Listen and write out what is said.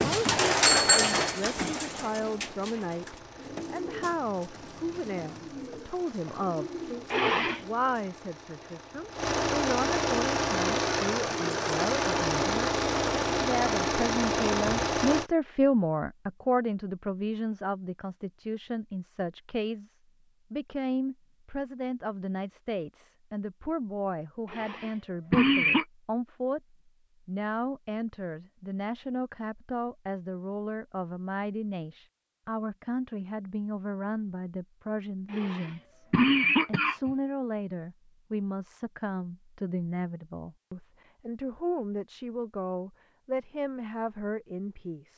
How he rescued the child from a knight, and how Gouvernail told him of King Arthur. "Why," said Sir Tristram, "were not a foreign knight who dwell at Niederland?" That of Cousin Kayla, Mr. Fillmore, according to the provisions of the Constitution in such cases, became President of the United States, and the poor boy who had entered Buffalo on foot now entered the national capital as the ruler of a mighty nation. Our country had been overrun by the Prussian legions, and sooner or later we must succumb to the inevitable. And to whom that she will go, let him have her in peace.